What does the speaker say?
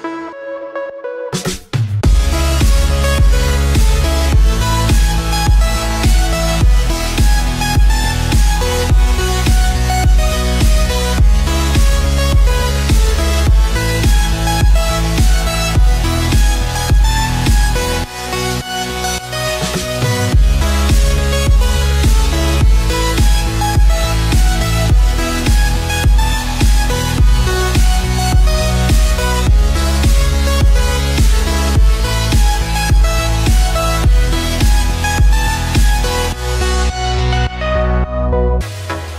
(no speech)